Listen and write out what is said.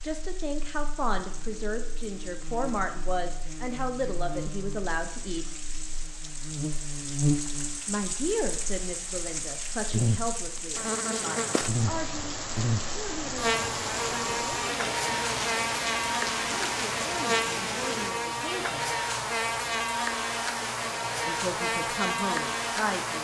Just to think how fond of preserved ginger poor Martin was, and how little of it he was allowed to eat. "My dear," said Miss Belinda, clutching helplessly at her child. Until he could come home, I